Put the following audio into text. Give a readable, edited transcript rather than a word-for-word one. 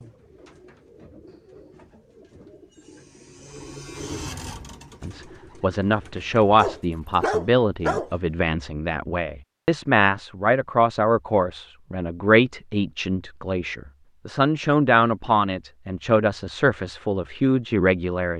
was enough to show us the impossibility of advancing that way. This mass, right across our course, ran a great ancient glacier. The sun shone down upon it and showed us a surface full of huge irregularities.